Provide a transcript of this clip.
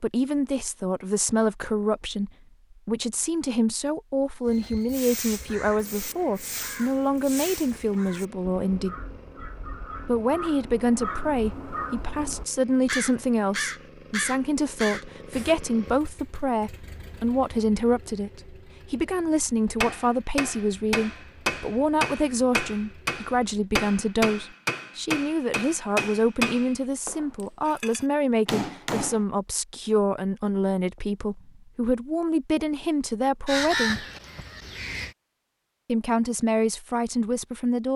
But even this thought of the smell of corruption, which had seemed to him so awful and humiliating a few hours before, no longer made him feel miserable or indignant. But when he had begun to pray, he passed suddenly to something else, and sank into thought, forgetting both the prayer and what had interrupted it. He began listening to what Father Pacey was reading, but worn out with exhaustion, he gradually began to doze. She knew that his heart was open even to this simple, artless merrymaking of some obscure and unlearned people, who had warmly bidden him to their poor wedding. Came Countess Mary's frightened whisper from the door.